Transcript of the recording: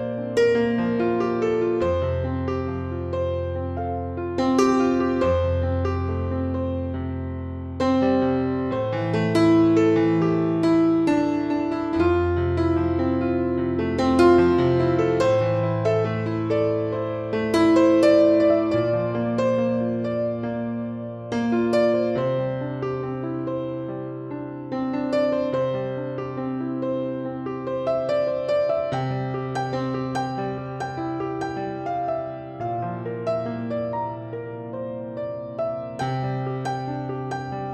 (no speech)